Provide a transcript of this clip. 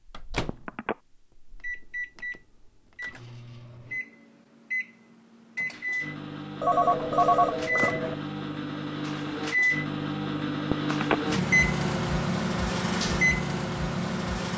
(no speech)